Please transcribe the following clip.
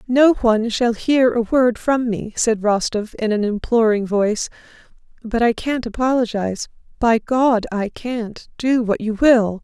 "No one shall hear a word from me," said Rostov in an imploring voice. "But I can't apologize. By God, I can't. Do what you will."